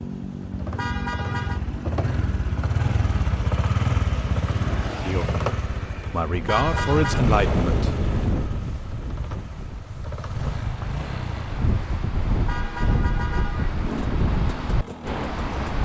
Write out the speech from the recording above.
My regard for its enlightenment.